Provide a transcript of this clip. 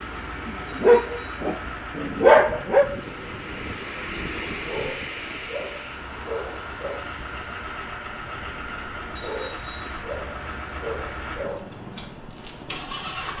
(no speech)